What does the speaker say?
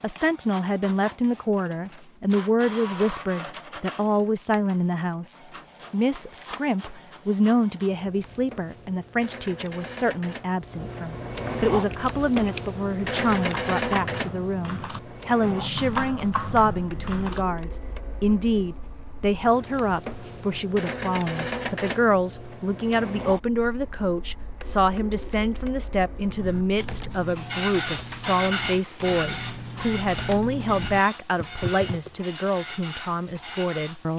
A sentinel had been left in the corridor, and the word was whispered that all was silent in the house. Miss Scrimp was known to be a heavy sleeper, and the French teacher was certainly absent from her. But it was a couple of minutes before her chum was brought back to the room. Helen was shivering and sobbing between the guards. Indeed, they held her up, for she would have fallen. But the girls, looking out of the open door of the coach, saw him descend from the step into the midst of a group of solemn-faced boys, who had only held back out of politeness to the girls whom Tom escorted.